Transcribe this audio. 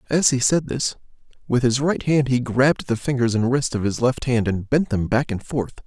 As he said this, with his right hand he grabbed the fingers and wrist of his left hand and bent them back and forth,